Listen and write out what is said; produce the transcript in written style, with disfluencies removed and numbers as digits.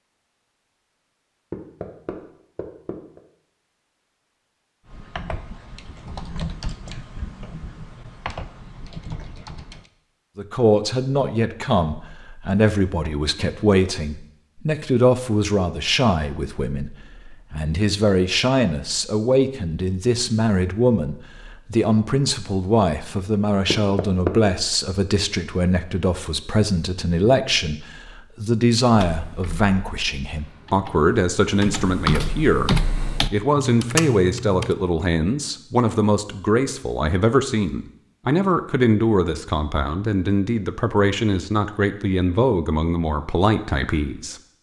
The court had not yet come, and everybody was kept waiting. Nekhludoff was rather shy with women, and his very shyness awakened in this married woman, the unprincipled wife of the Marechal de Noblesse of a district where Nekhludoff was present at an election, the desire of vanquishing him. Awkward as such an instrument may appear, it was in Feiwei's delicate little hands one of the most graceful I have ever seen. I never could endure this compound, and indeed the preparation is not greatly in vogue among the more polite typees.